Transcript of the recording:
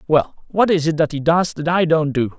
Well, what is it that he does that I don't do?